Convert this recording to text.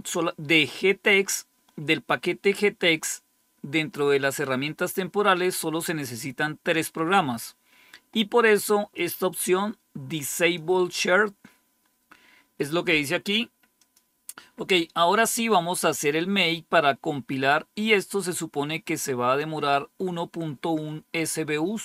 de GTEX, del paquete GTEX. Dentro de las herramientas temporales solo se necesitan 3 programas y por eso esta opción Disable Shared es lo que dice aquí. Ok, ahora sí vamos a hacer el make para compilar y esto se supone que se va a demorar 1.1 SBUs.